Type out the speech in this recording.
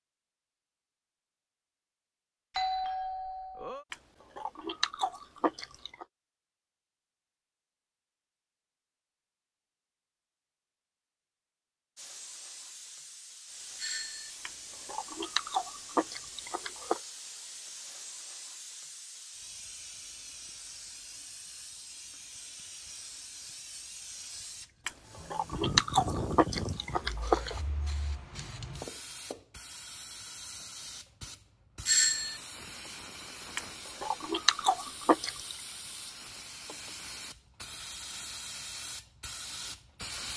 (no speech)